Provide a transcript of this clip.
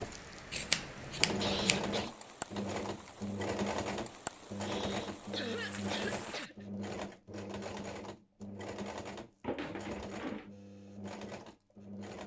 (no speech)